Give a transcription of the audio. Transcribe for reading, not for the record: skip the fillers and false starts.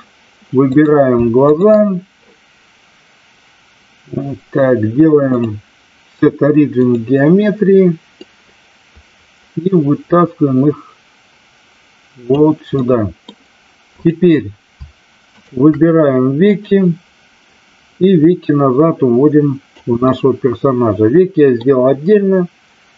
Выбираем глаза. Так, делаем Set Origin Geometry и вытаскиваем их вот сюда. Теперь выбираем веки и веки назад уводим у нашего персонажа. Веки я сделал отдельно.